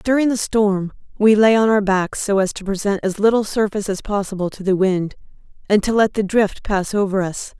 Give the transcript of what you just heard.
During the storm, we lay on our backs so as to present as little surface as possible to the wind, and to let the drift pass over us.